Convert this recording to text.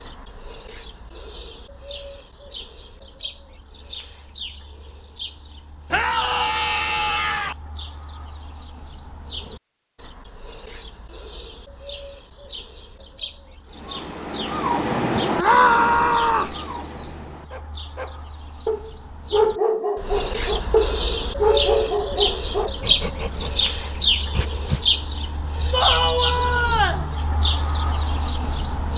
(no speech)